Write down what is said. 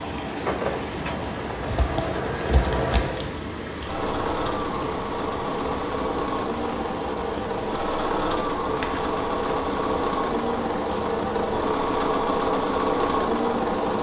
(no speech)